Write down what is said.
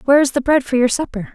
Where is the bread for your supper?